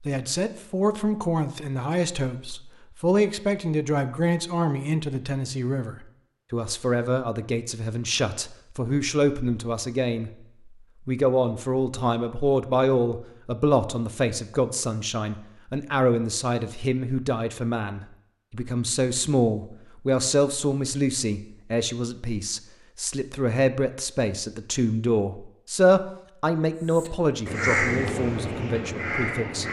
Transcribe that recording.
They had set forth from Corinth in the highest hopes, fully expecting to drive Grant's army into the Tennessee River. To us forever are the gates of heaven shut, for who shall open them to us again? We go on for all time abhorred by all, a blot on the face of God's sunshine, an arrow in the side of him who died for man. He becomes so small. We ourselves saw Miss Lucy, ere she was at peace, slip through a hairbreadth space at the tomb door. Sir, I make no apology for dropping all forms of conventional prefix.